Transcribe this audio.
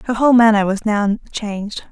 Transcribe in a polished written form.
Her whole manner was now changed.